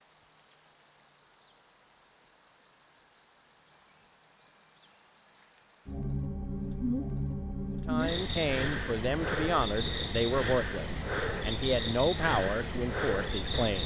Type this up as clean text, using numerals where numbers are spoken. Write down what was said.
The time came for them to be honored, they were worthless, and he had no power to enforce his claim.